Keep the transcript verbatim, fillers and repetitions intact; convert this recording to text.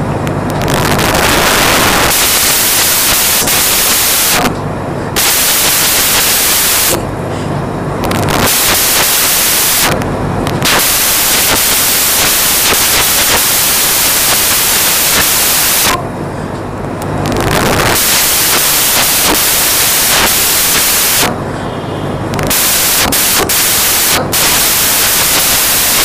(no speech)